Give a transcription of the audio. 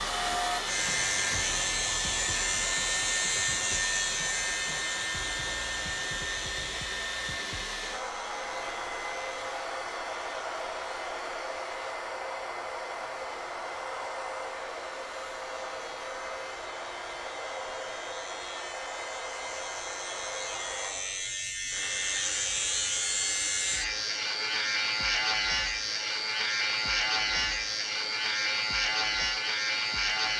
(no speech)